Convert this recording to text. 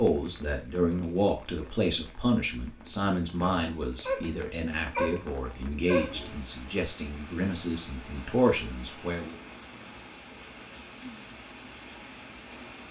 Suppose that during the walk to the place of punishment Simon's mind was either inactive or engaged in suggesting grimaces and contortions wherewith